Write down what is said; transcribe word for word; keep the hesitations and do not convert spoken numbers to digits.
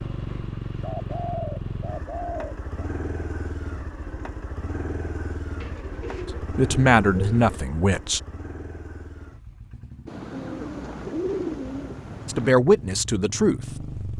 It mattered nothing which. To bear witness to the truth.